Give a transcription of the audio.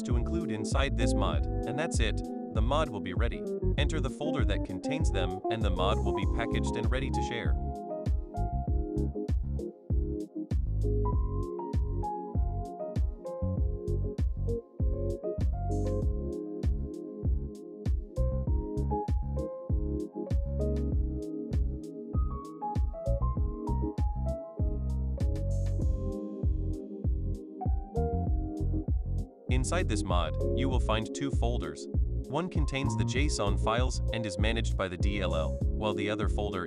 to include inside this mod, and that's it. The mod will be ready. Enter the folder that contains them, and the mod will be packaged and ready to share. Inside this mod, you will find two folders. One contains the JSON files and is managed by the DLL, while the other folder